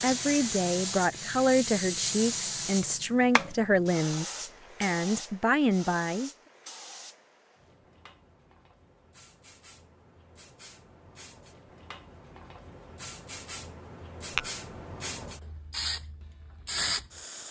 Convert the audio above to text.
Every day brought color to her cheeks and strength to her limbs, and by and by,